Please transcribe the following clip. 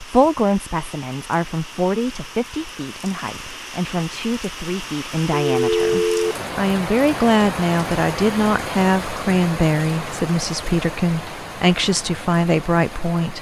Full-grown specimens are from 40 to 50 feet in height and from 2 to 3 feet in diameter. I am very glad now that I did not have cranberry, said Mrs. Peterkin, anxious to find a bright point.